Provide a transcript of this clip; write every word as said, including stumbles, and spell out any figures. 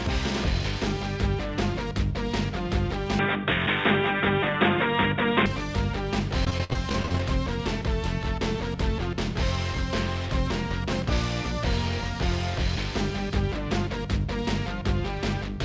(no speech)